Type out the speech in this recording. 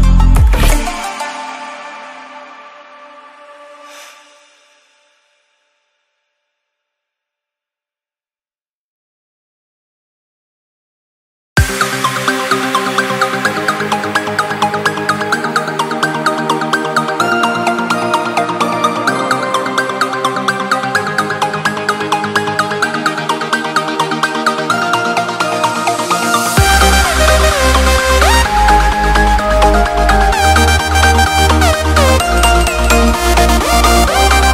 (no speech)